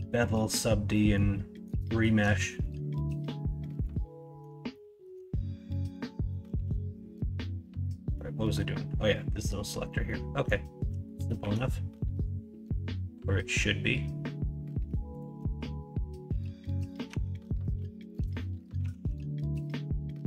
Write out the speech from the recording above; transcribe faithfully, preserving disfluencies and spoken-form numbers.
bevel, sub-D, and remesh. Alright, what was I doing? Oh yeah, this little selector here. Okay, simple enough. Or it should be.